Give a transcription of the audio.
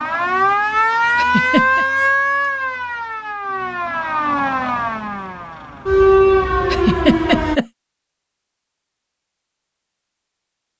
(no speech)